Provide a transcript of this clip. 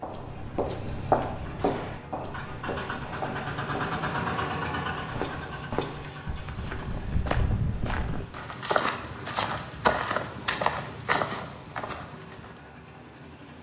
(no speech)